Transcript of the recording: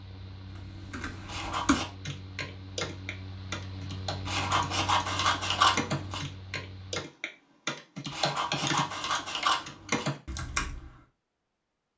(no speech)